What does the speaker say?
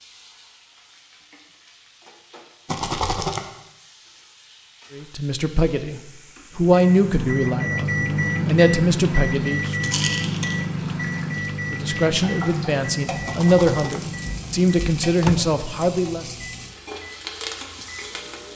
To Mr. Peggotty, who I knew could be relied on, and yet to Mr. Peggotty the discretion of advancing another 100 seemed to consider himself hardly less